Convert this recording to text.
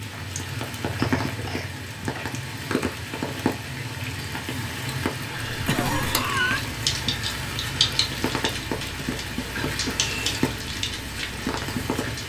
(no speech)